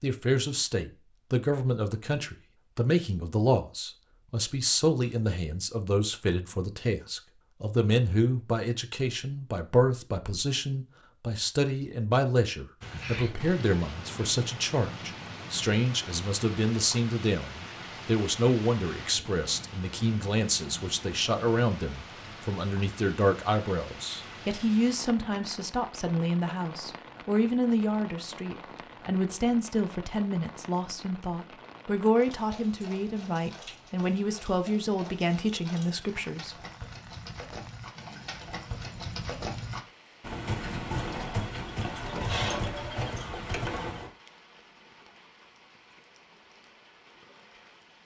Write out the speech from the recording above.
The affairs of state, the government of the country, the making of the laws, must be solely in the hands of those fitted for the task; of the men who, by education, by birth, by position, by study, and by leisure, have prepared their minds for such a charge. Strange as must have been the scene to them, there was no wonder expressed in the keen glances which they shot around them from underneath their dark eyebrows. Yet he used sometimes to stop suddenly in the house, or even in the yard or street, and would stand still for 10 minutes, lost in thought. Grigori taught him to read and write, and when he was 12 years old began teaching him the scriptures.